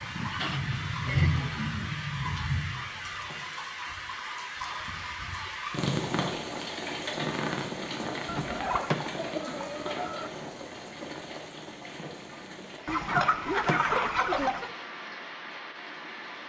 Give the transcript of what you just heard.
(no speech)